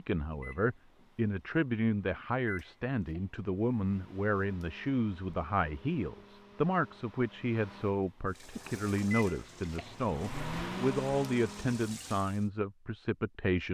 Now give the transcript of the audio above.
mistaken, however, in attributing the higher standing to the woman wearing the shoes with the high heels, the marks of which he had so particularly noticed in the snow, with all the attendant signs of precipitation